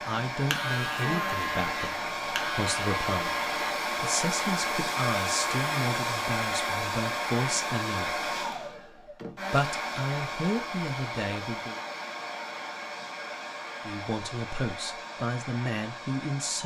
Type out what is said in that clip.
I don't know anything about them, was the reply. But Cecily's quick eyes still noted embarrassment in both voice and manner. But I heard the other day that you wanting a post, as the man who inserted